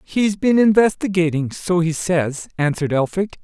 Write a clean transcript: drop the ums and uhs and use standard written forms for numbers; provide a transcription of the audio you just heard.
"He's been investigating, so he says," answered Elphick.